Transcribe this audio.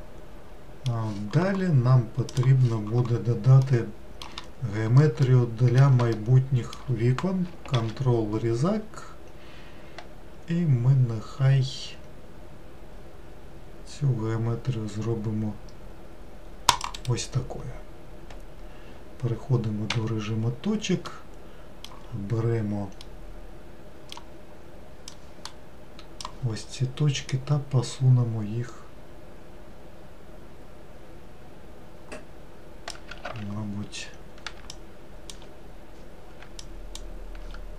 Далі нам потрібно буде додати геометрію для майбутніх вікон. Ctrl різак. І ми нехай цю геометрію зробимо ось такою. Переходимо до режиму точок, беремо ось ці точки та посунемо їх, мабуть,